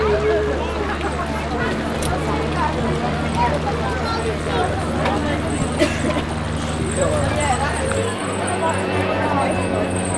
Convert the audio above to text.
(no speech)